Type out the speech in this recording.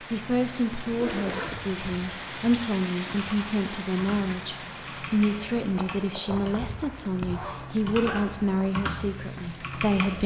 He first implored her to forgive him and Sónya and consent to their marriage. Then he threatened that if she molested Sónya he would at once marry her secretly. They had